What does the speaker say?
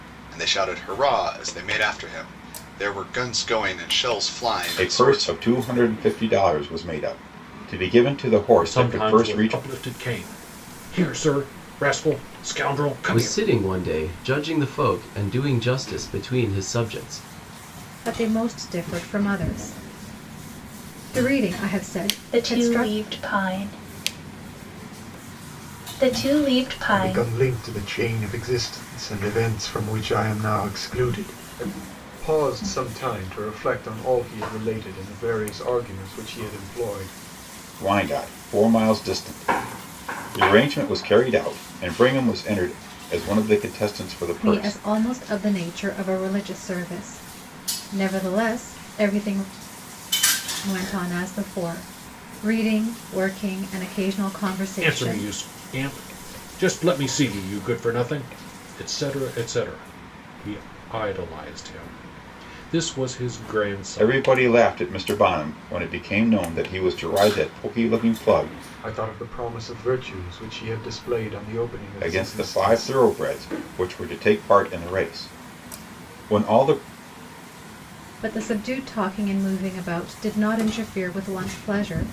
and they shouted hurrah as they made after him. There were guns going and shells flying. A purse of $250 was made up, to be given to the horse that could first reach uplifted cane. Here, sir, rascal, scoundrel, come here. Was sitting one day, judging the folk and doing justice between his subjects. But they most differed from others. The reading, I have said, the two-leaved pine. The two-leaved pine. I become linked to the chain of existence and events from which I am now excluded. Paused some time to reflect on all he had related and the various arguments which he had employed. Wyandotte, 4 miles distant. The arrangement was carried out, and Brigham was entered as one of the contestants for the purse. Me as almost of the nature of a religious service. Nevertheless, everything went on as before. Reading, working, and occasional conversation. Answer me, you scamp. Just let me see you, you good-for-nothing, etc., etc. He idolized him. This was his grandson. Everybody laughed at Mr. Bonham when it became known that he was to ride that pokey-looking plug. I thought of the promise of virtues which he had displayed on the opening of against the 5 thoroughbreds which were to take part in the race. When all the But the subdued talking and moving about did not interfere with one's pleasure.